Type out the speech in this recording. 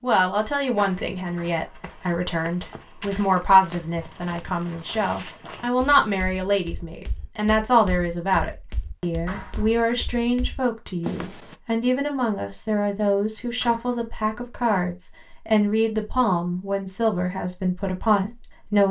Well, I'll tell you one thing, Henriette, I returned, with more positiveness than I commonly show. I will not marry a lady's maid, and that's all there is about it. Dear, we are a strange folk to you, and even among us there are those who shuffle the pack of cards and read the palm when silver has been put upon it.